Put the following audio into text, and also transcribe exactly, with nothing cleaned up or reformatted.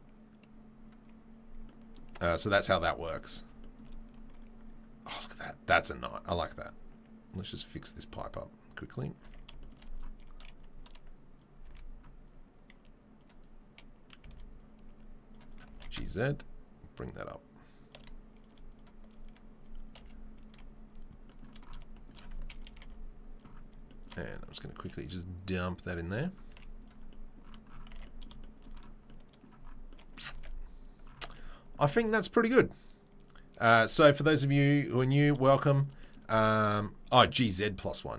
Uh, so that's how that works. Oh, look at that. That's a nice. I like that. Let's just fix this pipe up quickly. G Z. Bring that up. And I'm just going to quickly just dump that in there. I think that's pretty good. Uh, so for those of you who are new, welcome. Um, oh, G Z plus one.